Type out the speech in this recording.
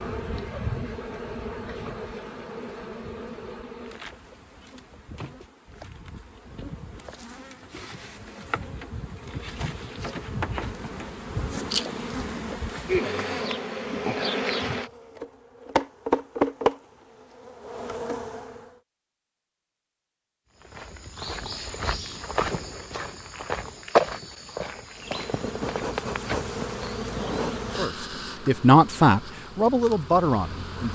If not fat, rub a little butter on it and